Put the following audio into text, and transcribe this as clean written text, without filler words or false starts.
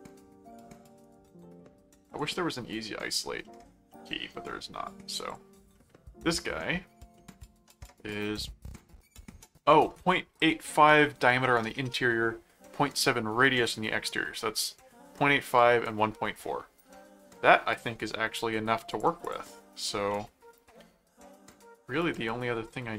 I wish there was an easy isolate key, but there's not. So this guy is 0.85 diameter on the interior, 0.7 radius on the exterior. So that's 0.85 and 1.4. That I think is actually enough to work with. So really the only other thing I